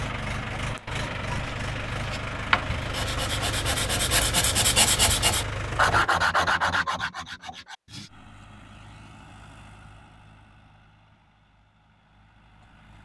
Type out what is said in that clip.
(no speech)